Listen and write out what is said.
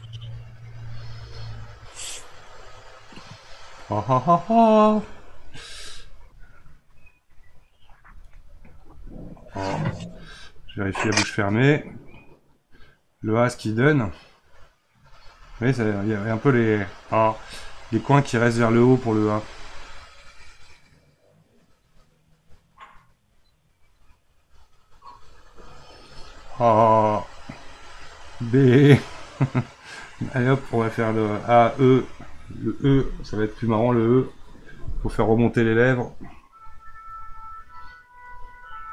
Ha ha ha ha. Je vérifie la bouche fermée. Le as qui donne. Vous voyez, il y a un peu les coins qui restent vers le haut pour le A. A. B. Allez hop, on va faire le A, E. Le E, ça va être plus marrant le E. Faut faire remonter les lèvres.